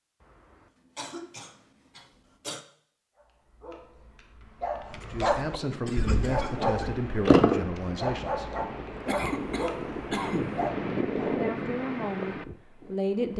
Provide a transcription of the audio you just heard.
She is absent from even the best attested empirical generalizations. After a moment, laid it down.